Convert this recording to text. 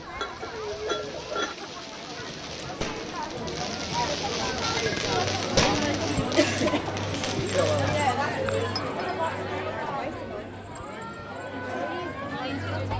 (no speech)